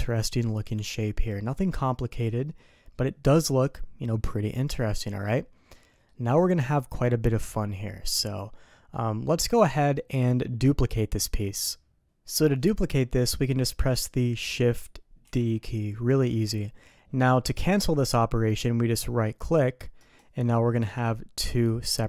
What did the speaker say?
interesting looking shape here. Nothing complicated, but it does look, you know, pretty interesting, all right? Now we're going to have quite a bit of fun here. So let's go ahead and duplicate this piece. So to duplicate this, we can just press the Shift-D key, really easy. Now to cancel this operation, we just right click, and now we're going to have two separate